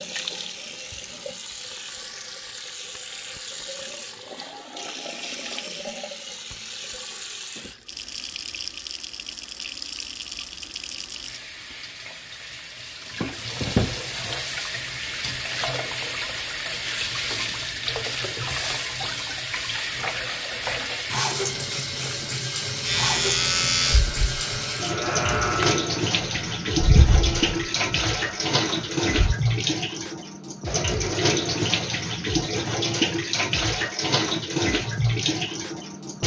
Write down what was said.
(no speech)